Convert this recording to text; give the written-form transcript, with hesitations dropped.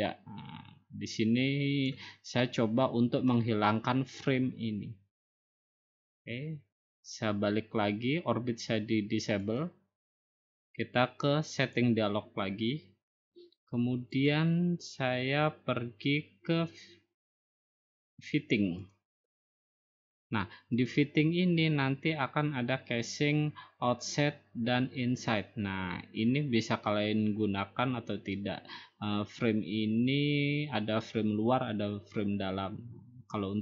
Ya, di sini saya coba untuk menghilangkan frame ini. Oke, saya balik lagi, orbit saya di disable. Kita ke setting dialog lagi. Kemudian saya pergi ke fitting. Nah, di fitting ini nanti akan ada casing outside dan inside. Nah, ini bisa kalian gunakan atau tidak. Frame ini ada frame luar, ada frame dalam. Kalau